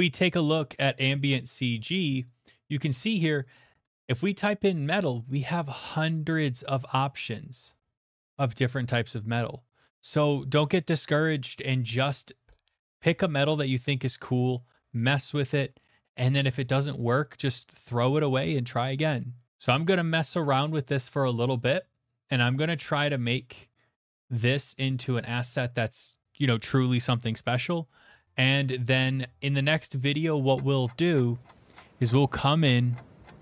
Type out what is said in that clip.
we take a look at ambient CG, you can see here, if we type in metal, we have hundreds of options of different types of metal. So don't get discouraged and just pick a metal that you think is cool, mess with it, and then if it doesn't work, just throw it away and try again. So I'm going to mess around with this for a little bit, and I'm going to try to make this into an asset that's, you know, truly something special. And then in the next video, what we'll do is we'll come in